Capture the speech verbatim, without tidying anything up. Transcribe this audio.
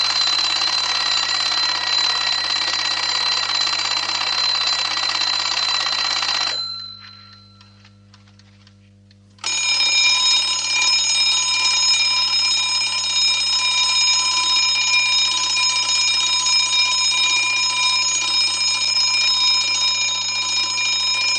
(no speech)